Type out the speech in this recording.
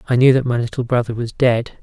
I knew that my little brother was dead,